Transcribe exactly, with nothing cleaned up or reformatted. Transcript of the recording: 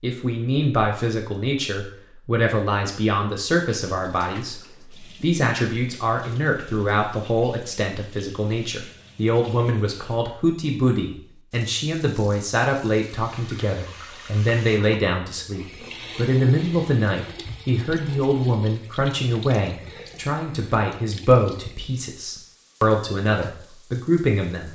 If we mean by physical nature whatever lies beyond the surface of our bodies, these attributes are inert throughout the whole extent of physical nature. The old woman was called Huti-Budi, and she and the boy sat up late talking together, and then they lay down to sleep. But in the middle of the night, he heard the old woman crunching away, trying to bite his bow to pieces. World to another, a grouping of them,